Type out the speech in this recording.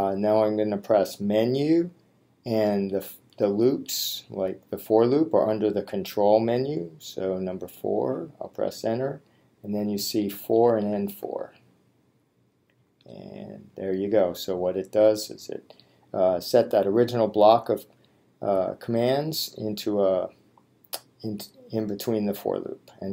Now I'm going to press menu, and the loops, like the for loop, are under the control menu. So number 4, I'll press enter, and then you see for and end for. And there you go. So what it does is it set that original block of commands into in between the for loop. And